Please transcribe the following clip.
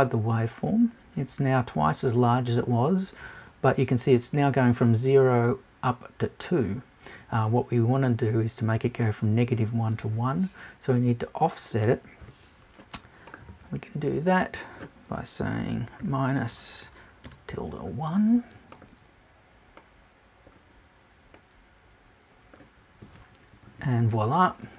the waveform. It's now twice as large as it was, but you can see it's now going from 0 up to 2. What we want to do is to make it go from -1 to 1, so we need to offset it. We can do that by saying -1. And voila,